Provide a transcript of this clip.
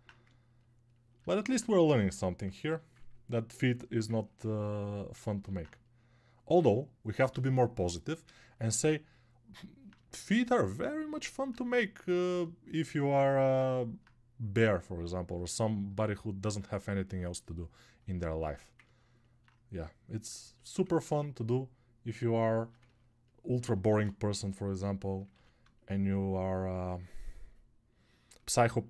But at least we're learning something here. That feat is not fun to make. Although, we have to be more positive and say, feet are very much fun to make if you are a bear, for example, or somebody who doesn't have anything else to do in their life. Yeah, it's super fun to do if you are ultra boring person, for example, and you are a